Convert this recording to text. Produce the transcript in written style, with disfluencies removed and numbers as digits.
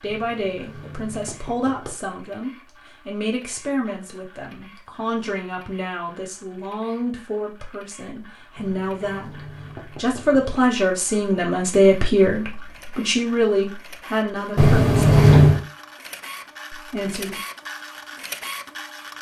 Day by day, the princess pulled up some of them and made experiments with them, conjuring up now this longed-for person and now that, just for the pleasure of seeing them as they appeared. But she really had another purpose. Answered